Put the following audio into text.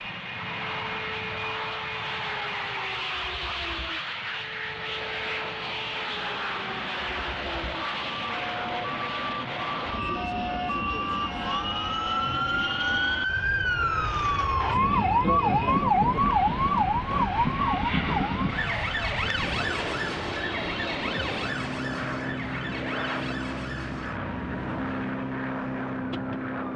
(no speech)